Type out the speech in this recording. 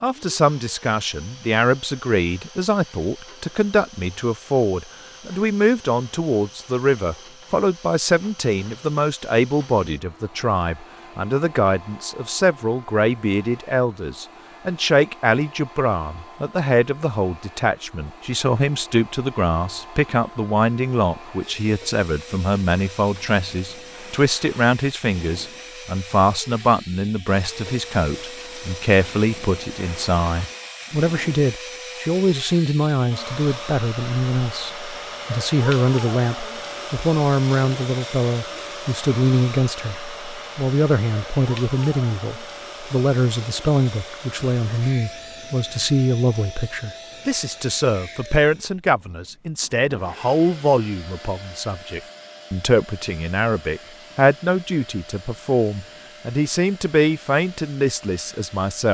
After some discussion, the Arabs agreed, as I thought, to conduct me to a ford, and we moved on towards the river, followed by 17 of the most able-bodied of the tribe, under the guidance of several grey-bearded elders, and Sheikh Ali Jubran at the head of the whole detachment. She saw him stoop to the grass, pick up the winding lock which he had severed from her manifold tresses, twist it round his fingers, unfasten a button in the breast of his coat, and carefully put it inside. Whatever she did, she always seemed in my eyes to do it better than anyone else, and to see her under the lamp, with one arm round the little fellow who stood leaning against her, while the other hand pointed with a knitting needle to the letters of the spelling book which lay on her knee, was to see a lovely picture. This is to serve for parents and governors instead of a whole volume upon the subject. Interpreting in Arabic had no duty to perform, and he seemed to be faint and listless as myself.